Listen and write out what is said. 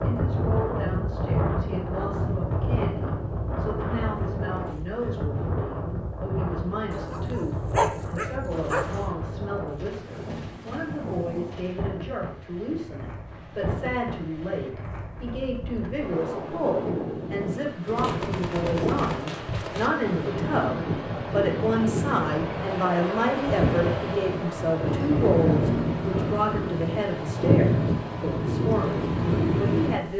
In his walk downstairs he had lost some of the candy, so that now his mouth and nose were bleeding, though he was minus a tooth, and several of his long smelly whiskers. One of the boys gave it a jerk to loosen it, but sad to relate, he gave too vigorous a pull, and Zip dropped from the boy's arms, not into the tub, but at one side, and by a mighty effort he gave himself 2 rolls, which brought him to the head of the stairs, going squirming. When he had